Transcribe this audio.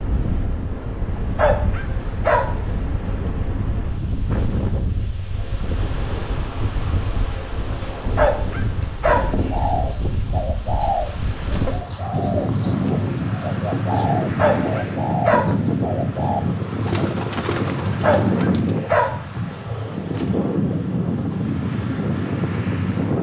(no speech)